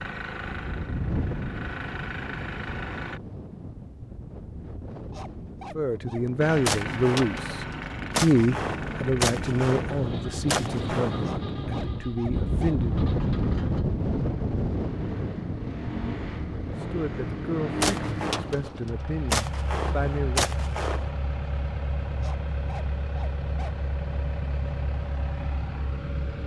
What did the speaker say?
Refer to the invaluable Larousse. He had a right to know all of the secrets of Brotherhood and to be offended. Stood that the girl frequently expressed an opinion by mere whisper.